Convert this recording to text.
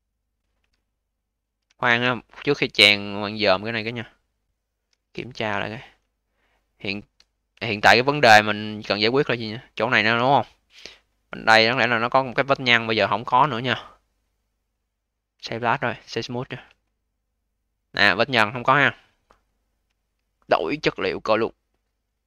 Khoan, trước khi chèn bạn dòm cái này cái nha, kiểm tra lại cái hiện tại cái vấn đề mình cần giải quyết là gì nha, chỗ này nữa đúng không? Bên đây đáng lẽ là nó có một cái vết nhăn, bây giờ không có nữa nha. Save last rồi, save smooth nha. Nè, vết nhăn không có ha. Đổi chất liệu coi luôn.